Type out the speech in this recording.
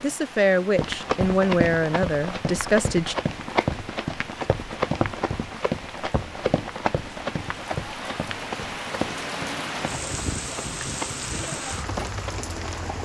This affair which, in one way or another, disgusted